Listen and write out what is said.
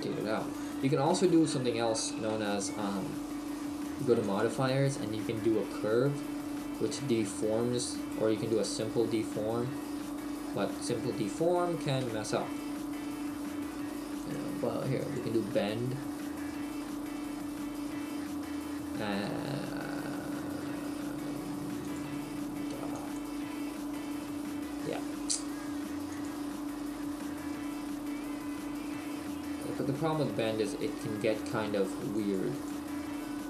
it out. You can also do something else known as go to modifiers, and you can do a curve which deforms, or you can do a simple deform, but simple deform can mess up. Well, here we can do bend, yeah. But the problem with bend is it can get kind of weird.